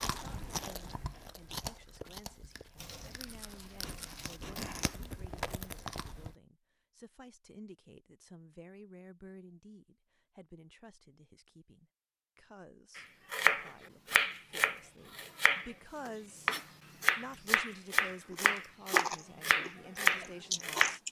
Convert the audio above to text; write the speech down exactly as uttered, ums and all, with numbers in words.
and the anxious glances he cast every now and then toward one of the great windows of the building sufficed to indicate that some very rare bird indeed had been entrusted to his keeping. Because, because, not wishing to disclose the real cause of his anger, he entered the station house